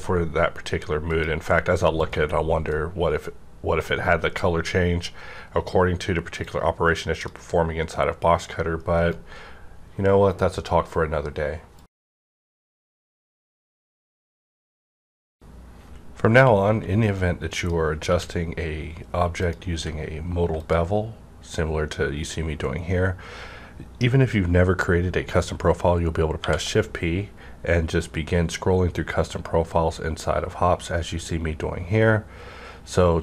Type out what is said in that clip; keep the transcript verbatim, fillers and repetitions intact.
for that particular mood. In fact, as I look at it, I wonder what if what if it had the color change according to the particular operation that you're performing inside of Boxcutter. But you know what, that's a talk for another day. From now on, in the event that you are adjusting a object using a modal bevel, similar to you see me doing here, even if you've never created a custom profile, you'll be able to press Shift P and just begin scrolling through custom profiles inside of Hops, as you see me doing here. So